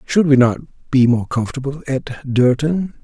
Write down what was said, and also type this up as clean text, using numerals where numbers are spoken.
Should we not be more comfortable at Durton?